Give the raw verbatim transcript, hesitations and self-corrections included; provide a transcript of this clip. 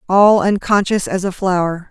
all unconscious as a flower.